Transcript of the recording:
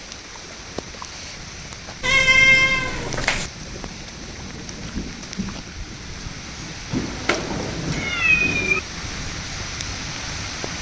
(no speech)